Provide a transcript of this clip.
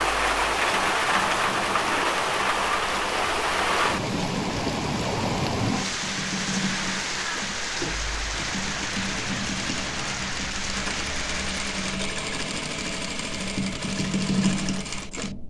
(no speech)